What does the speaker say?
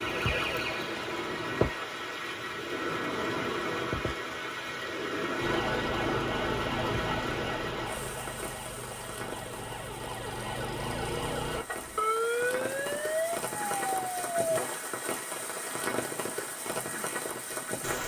(no speech)